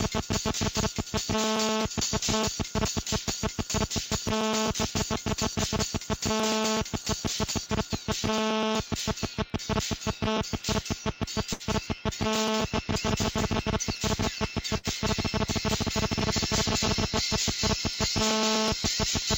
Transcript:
(no speech)